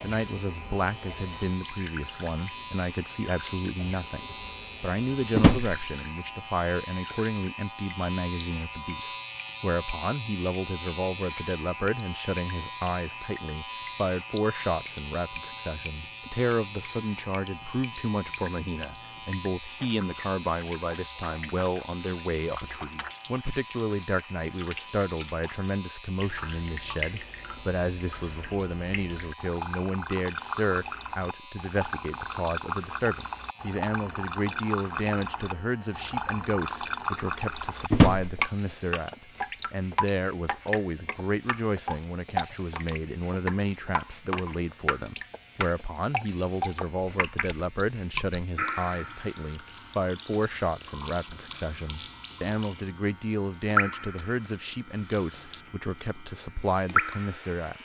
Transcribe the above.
The night was as black as had been the previous one, and I could see absolutely nothing. But I knew the general direction in which to fire, and accordingly emptied my magazine at the beast. Whereupon he leveled his revolver at the dead leopard, and shutting his eyes tightly, fired 4 shots in rapid succession. The terror of the sudden charge had proved too much for Mahina, and both he and the carbine were by this time well on their way up a tree. One particularly dark night we were startled by a tremendous commotion in this shed, but as this was before the man-eaters were killed, no one dared stir out to investigate the cause of the disturbance. These animals did a great deal of damage to the herds of sheep and goats, which were kept to supply the commissariat, and there was always great rejoicing when a capture was made in one of the many traps that were laid for them. Whereupon he leveled his revolver at the dead leopard, and shutting his eyes tightly, fired 4 shots in rapid succession. The animals did a great deal of damage to the herds of sheep and goats, which were kept to supply the commissariat,